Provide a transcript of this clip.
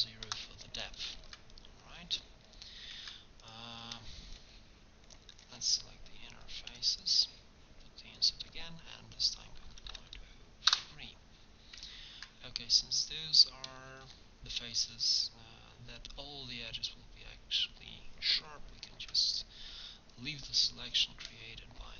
0 for the depth. Alright. Let's select the inner faces, put the insert again, and this time go 0.03. Okay, since those are the faces that all the edges will be actually sharp, we can just leave the selection created by